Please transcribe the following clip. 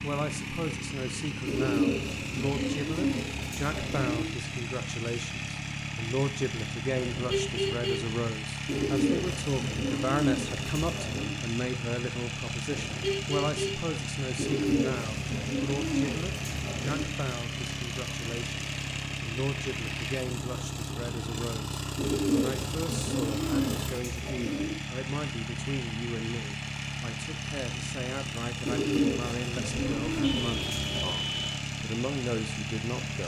Well, I suppose it's no secret now. Lord Giblet. Jack bowed his congratulations, and Lord Giblet again blushed as red as a rose. As they were talking, the Baroness had come up to them and made her little proposition. Well, I suppose it's no secret now. Lord Giblet. Jack bowed his congratulations, and Lord Giblet again blushed as red as a rose. When I first saw how it was going to be, or it might be between you and me, I took care to say outright that I couldn't marry unless the girl had money. But among those who did not go